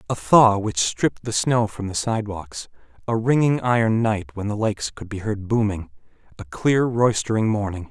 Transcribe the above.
A thaw which stripped the snow from the sidewalks, a ringing iron night when the lakes could be heard booming, a clear, roistering morning.